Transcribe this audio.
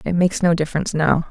It makes no difference now.